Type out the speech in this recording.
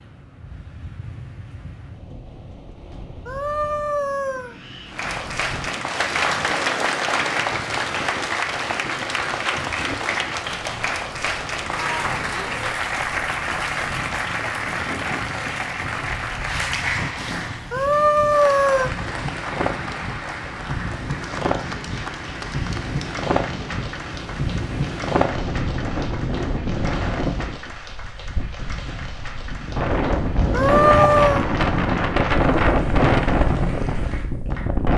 (no speech)